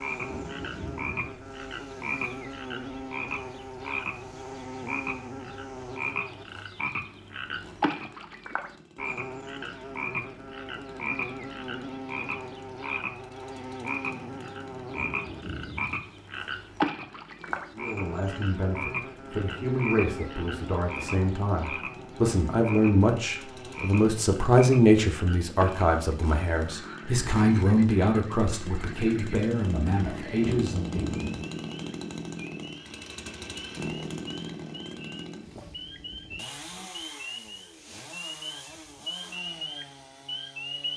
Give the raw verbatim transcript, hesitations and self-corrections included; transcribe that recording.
Benefit for the human race that Pellucidar at the same time. Listen, I've learned much of the most surprising nature from these archives of the Mahars. His kind roamed the outer crust with the cave bear and the mammoth ages and ages.